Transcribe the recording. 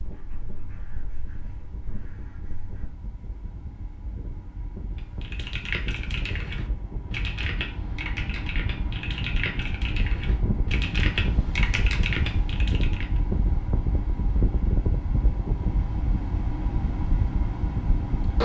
(no speech)